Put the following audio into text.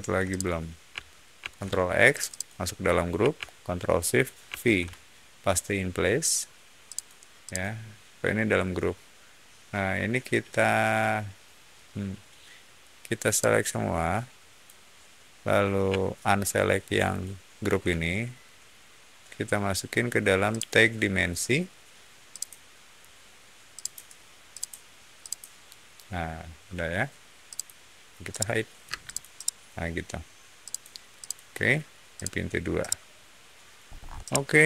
lagi belum. Ctrl X, masuk dalam grup, Ctrl Shift V, paste in place, ya. Ini dalam grup. Nah, ini kita select semua, lalu unselect yang grup ini, kita masukin ke dalam tag dimensi. Nah, udah ya. Kita hide. Nah, gitu. Oke, ini pintu 2. Oke.